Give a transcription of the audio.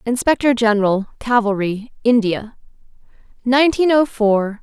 Inspector General, Cavalry, India. 1904